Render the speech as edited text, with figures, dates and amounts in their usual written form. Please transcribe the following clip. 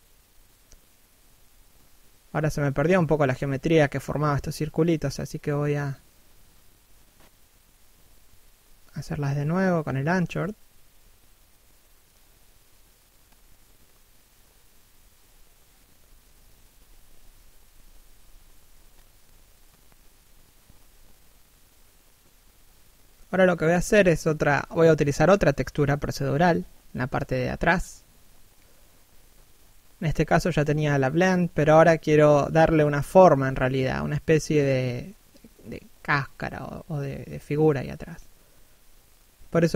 Ahora se me perdió un poco la geometría que formaba estos circulitos, así que voy a hacerlas de nuevo con el Anchor. Ahora lo que voy a hacer es voy a utilizar otra textura procedural en la parte de atrás. En este caso ya tenía la blend, pero ahora quiero darle una forma en realidad, una especie de cáscara o de figura ahí atrás. Por eso